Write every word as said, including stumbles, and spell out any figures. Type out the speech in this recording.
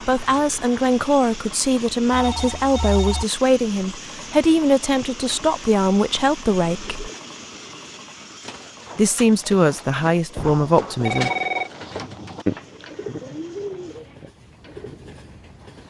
Both Alice and Glencora could see that a man at his elbow was dissuading him, had even attempted to stop the arm which held the rake. This seems to us the highest form of optimism.